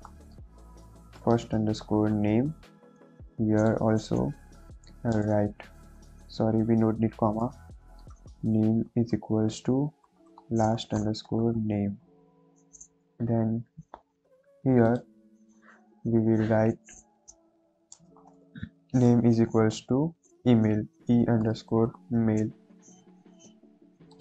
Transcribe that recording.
first underscore name. Here also we don't need comma. Name is equals to last underscore name. Then here we will write name is equals to email, e_mail.